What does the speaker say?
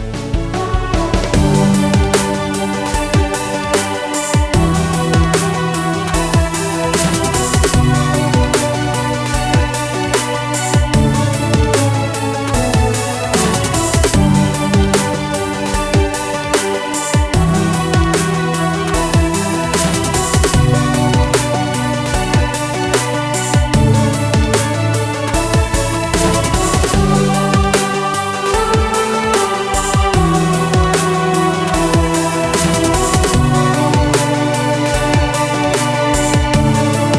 (no speech)